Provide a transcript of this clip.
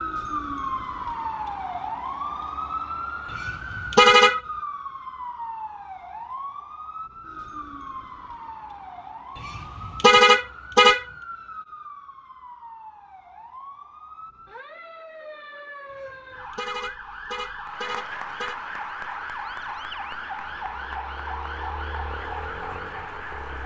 (no speech)